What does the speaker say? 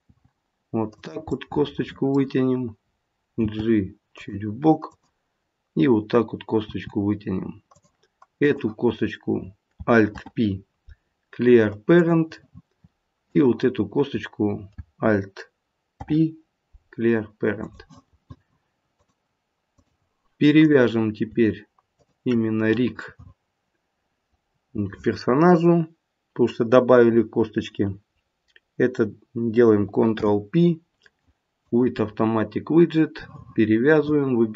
Вот так вот косточку вытянем. G чуть в бок. И вот так вот косточку вытянем. Эту косточку Alt-P Clear Parent. И вот эту косточку Alt-P Clear Parent. Перевяжем теперь именно rig к персонажу, потому что добавили косточки. Это делаем Ctrl-P, With Automatic Widget, перевязываем,